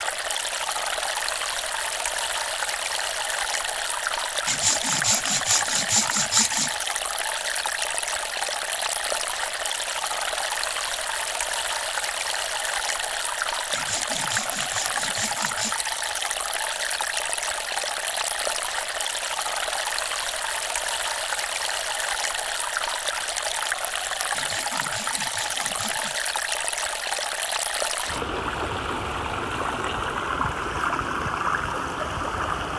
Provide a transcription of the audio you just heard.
(no speech)